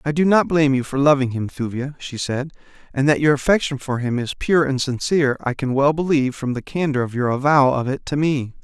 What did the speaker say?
"I do not blame you for loving him, Thuvia," she said, "and that your affection for him is pure and sincere I can well believe from the candor of your avowal of it to me.